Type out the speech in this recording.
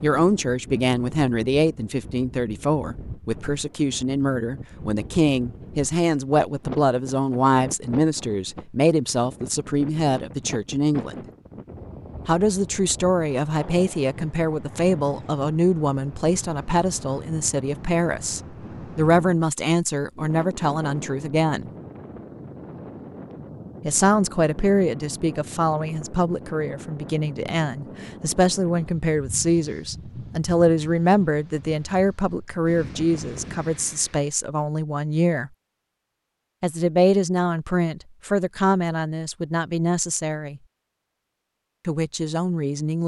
Your own church began with Henry VIII in 1534, with persecution and murder, when the king, his hands wet with the blood of his own wives and ministers, made himself the supreme head of the church in England. How does the true story of Hypatia compare with the fable of a nude woman placed on a pedestal in the city of Paris? The Reverend must answer or never tell an untruth again. It sounds quite a period to speak of following his public career from beginning to end, especially when compared with Caesar's, until it is remembered that the entire public career of Jesus covered the space of only 1 year. As the debate is now in print, further comment on this would not be necessary, to which his own reasoning